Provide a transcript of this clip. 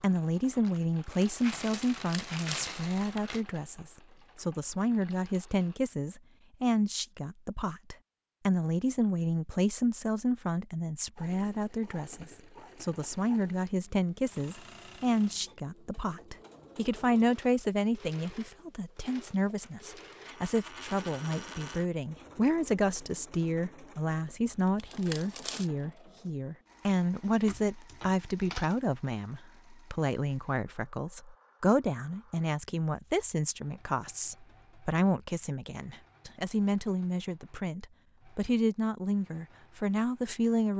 and the ladies in waiting placed themselves in front and then spread out their dresses. So the swineherd got his 10 kisses, and she got the pot. And the ladies in waiting placed themselves in front and then spread out their dresses. So the swineherd got his 10 kisses, and she got the pot. He could find no trace of anything, yet he felt a tense nervousness, as if trouble might be brooding. Where is Augustus, dear? Alas, he's not here, here. And what is it I've to be proud of, ma'am? Politely inquired Freckles. Go down and ask him what this instrument costs. But I won't kiss him again. As he mentally measured the print, but he did not linger, for now the feeling